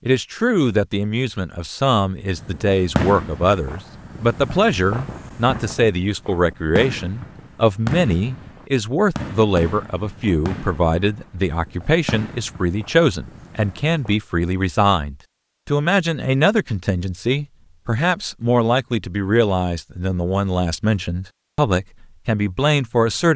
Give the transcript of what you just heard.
It is true that the amusement of some is the day's work of others, but the pleasure, not to say the useful recreation, of many is worth the labor of a few, provided the occupation is freely chosen and can be freely resigned. To imagine another contingency, perhaps more likely to be realized than the one last mentioned, the public can be blamed for asserting